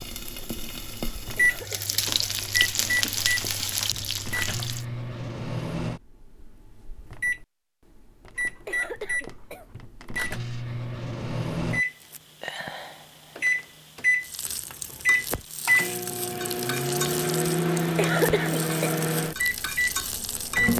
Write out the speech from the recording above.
(no speech)